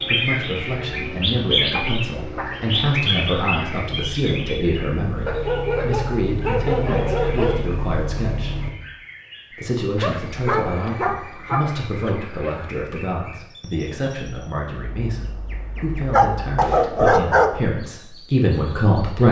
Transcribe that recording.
with much reflection and nibbling at the pencil, and casting up her eyes up to the ceiling to aid her memory. Miss Greed, in 10 minutes, completed the required sketch. The situation was a trifle unlikely, and must have provoked the laughter of the gods, with the exception of Marjorie Mason, who failed entirely to put in an appearance, even when called thrice.